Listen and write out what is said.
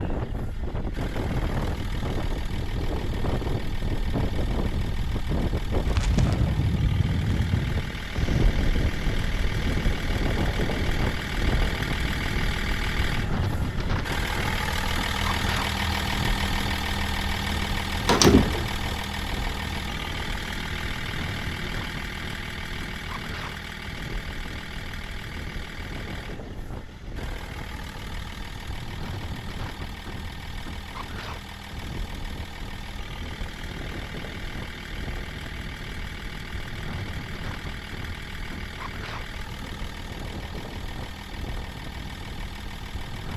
(no speech)